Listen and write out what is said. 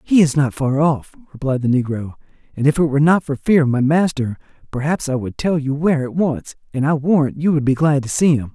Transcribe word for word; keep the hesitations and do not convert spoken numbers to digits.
"He is not far off," replied the negro, "and if it were not for fear of my master, perhaps I would tell you where at once, and I warrant you would be glad to see him."